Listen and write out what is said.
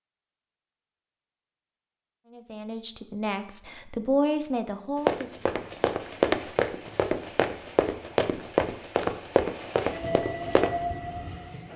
Taking advantage to the next, the boys made the whole district.